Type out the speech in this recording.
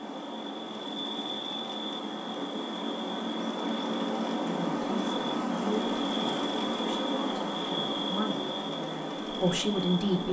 Or she would indeed be